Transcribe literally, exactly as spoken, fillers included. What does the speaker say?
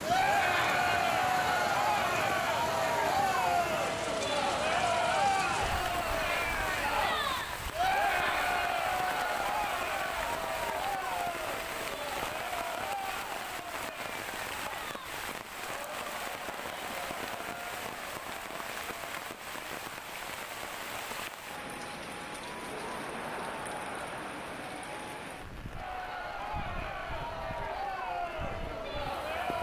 (no speech)